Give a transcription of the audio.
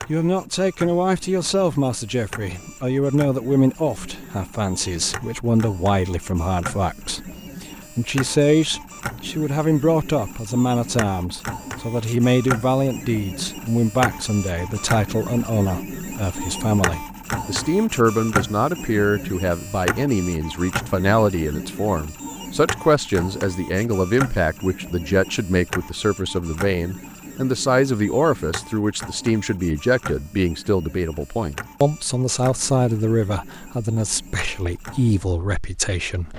You have not taken a wife to yourself, Master Geoffrey, or you would know that women oft have fancies which wander widely from hard facts. And she says she would have him brought up as a man-at-arms, so that he may do valiant deeds and win back someday the title and honour of his family. The steam turbine does not appear to have by any means reached finality in its form. Such questions as the angle of impact which the jet should make with the surface of the vane, and the size of the orifice through which the steam should be ejected, being still debatable point. Swamps on the south side of the river had an especially evil reputation.